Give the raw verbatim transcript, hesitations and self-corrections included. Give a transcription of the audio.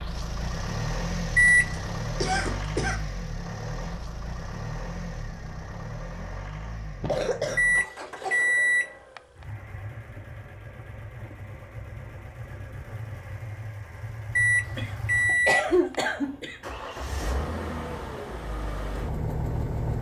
(no speech)